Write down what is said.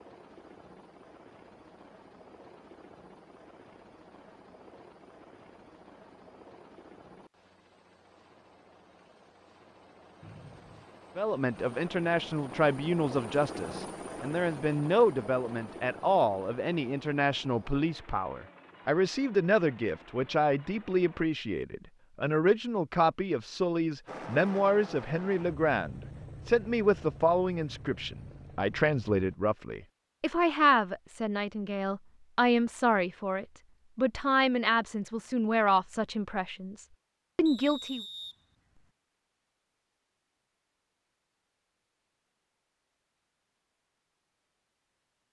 Development of international tribunals of justice, and there has been no development at all of any international police power. I received another gift which I deeply appreciated, an original copy of Sully's Memoirs of Henry Legrand, sent me with the following inscription. I translate it roughly. "If I have," said Nightingale, "I am sorry for it, but time and absence will soon wear off such impressions. I've been guilty."